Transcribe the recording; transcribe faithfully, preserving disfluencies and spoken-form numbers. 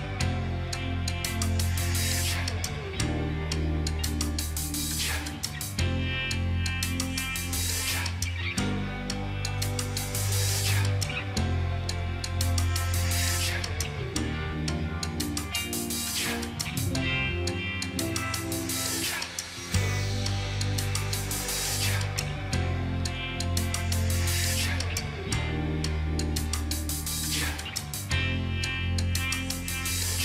(no speech)